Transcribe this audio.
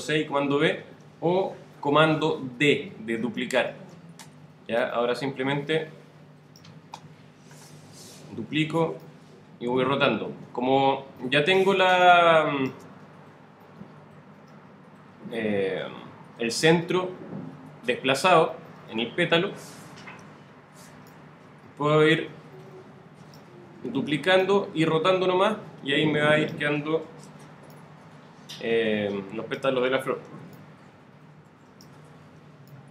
C y comando V, o comando D de duplicar. Ya, ahora simplemente duplico y voy rotando. Como ya tengo el centro desplazado en el pétalo, puedo ir duplicando y rotando nomás, y ahí me va a ir quedando los pétalos de la flor.